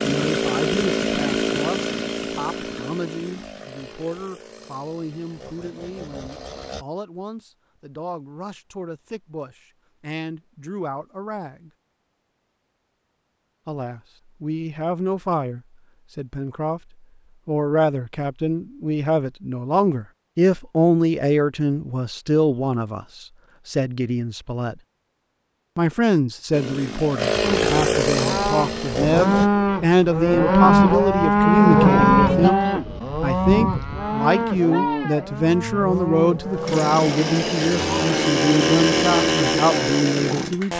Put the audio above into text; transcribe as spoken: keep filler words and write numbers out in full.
If I do have trust, top comedy reporter following him prudently when all at once the dog rushed toward a thick bush and drew out a rag. "Alas, we have no fire," said Pencroft, "or rather, captain, we have it no longer." "If only Ayrton was still one of us," said Gideon Spilett. "My friends," said the reporter, after they had talked of Neb, and of the impossibility of communicating with him, "I think, like you, that to venture on the road to the corral would be to risk receiving a gunshot without being able to